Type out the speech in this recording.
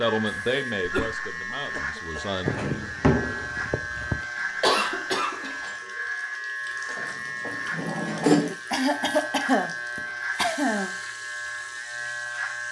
settlement they made west of the mountains was on